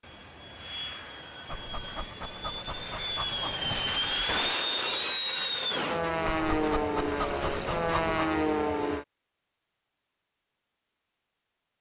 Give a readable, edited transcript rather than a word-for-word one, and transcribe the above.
(no speech)